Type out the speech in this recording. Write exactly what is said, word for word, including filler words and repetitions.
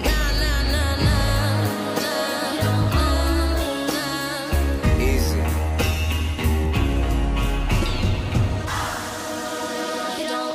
(no speech)